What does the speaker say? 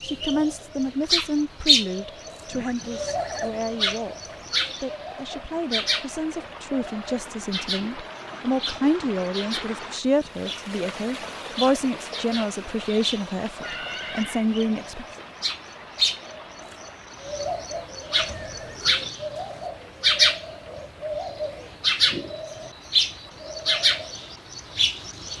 She commenced the magnificent prelude to Handel's Where'er You Walk, but as she played it, her sense of truth and justice intervened. A more kindly audience would have cheered her to the echo, voicing its generous appreciation of her effort and sanguine expectation.